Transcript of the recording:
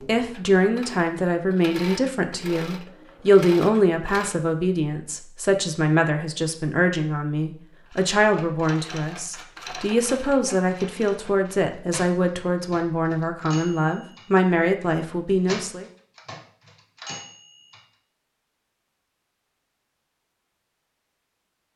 If, during the time that I've remained indifferent to you, yielding only a passive obedience, such as my mother has just been urging on me, a child were born to us, do you suppose that I could feel towards it as I would towards one born of our common love? My married life will be no slave.